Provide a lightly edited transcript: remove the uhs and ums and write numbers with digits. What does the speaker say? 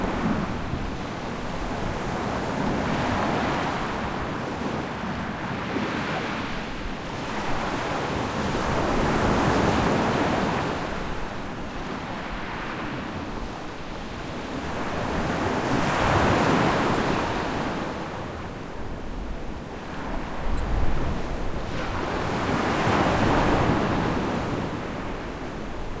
(no speech)